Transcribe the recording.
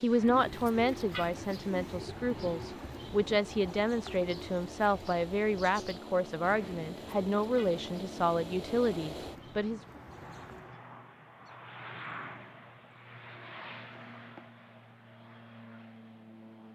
He was not tormented by sentimental scruples, which, as he had demonstrated to himself by a very rapid course of argument, had no relation to solid utility, but his